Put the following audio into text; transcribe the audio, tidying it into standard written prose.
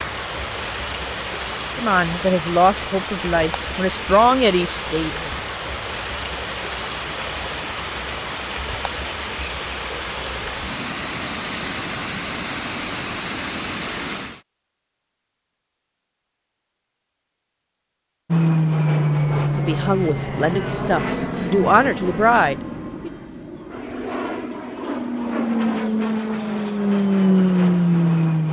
Come on, that has lost hope of life. When a strong eddy stayed. To be hung with splendid stuffs, do honor to the bride.